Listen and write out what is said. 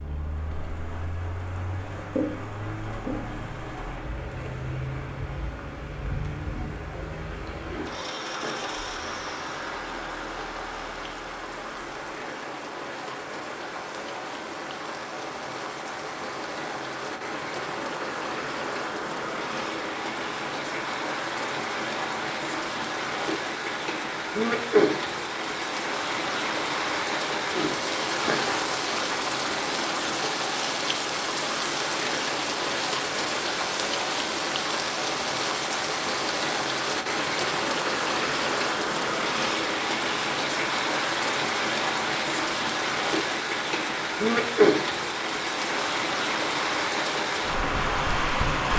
(no speech)